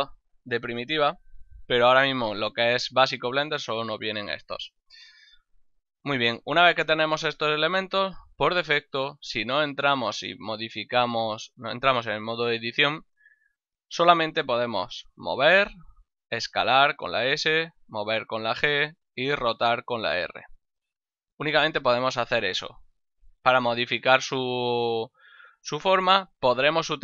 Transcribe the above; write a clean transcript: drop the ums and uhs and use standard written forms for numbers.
de primitiva, pero ahora mismo lo que es básico Blender solo nos vienen estos. Muy bien, una vez que tenemos estos elementos, por defecto, si no entramos y modificamos, no entramos en el modo de edición, solamente podemos mover, escalar con la S, mover con la G y rotar con la R. Únicamente podemos hacer eso. Para modificar su forma, podremos utilizar